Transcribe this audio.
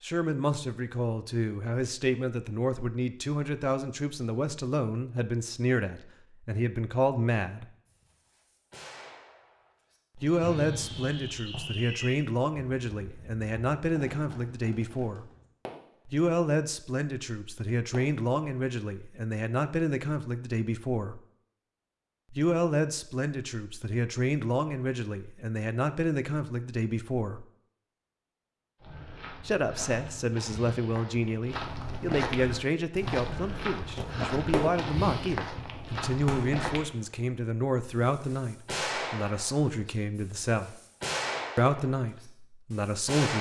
Sherman must have recalled, too, how his statement that the North would need 200,000 troops in the West alone had been sneered at, and he had been called mad. Ewell led splendid troops that he had trained long and rigidly, and they had not been in the conflict the day before. Ewell led splendid troops that he had trained long and rigidly, and they had not been in the conflict the day before. Ewell led splendid troops that he had trained long and rigidly, and they had not been in the conflict the day before. "Shut up, Seth," said Mrs. Leffingwell genially. "You'll make the young stranger think you're plumb foolish, which won't be wide of the mark either." Continual reinforcements came to the North throughout the night, and not a soldier came to the South. Throughout the night, not a soldier